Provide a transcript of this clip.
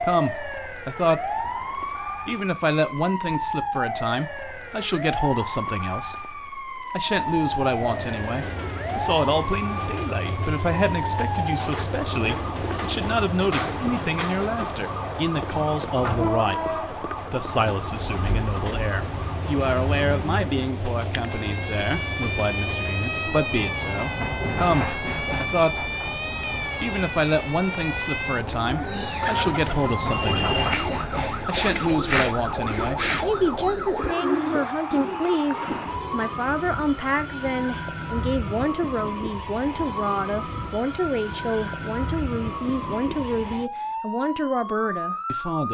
Come, I thought, even if I let one thing slip for a time, I shall get hold of something else. I shan't lose what I want anyway. I saw it all plain as daylight, but if I hadn't expected you so specially, I should not have noticed anything in your laughter. In the calls of the right, thus Silas assuming a noble air. You are aware of my being poor company, sir, replied Mr. Venus, but be it so. Come, I thought, even if I let one thing slip for a time, I shall get hold of something else. I shan't lose what I want anyway. Maybe just the thing for hunting fleas. My father unpacked them and gave one to Rosie, one to Rhoda, one to Rachel, one to Ruthie, one to Ruby, and one to Roberta. My father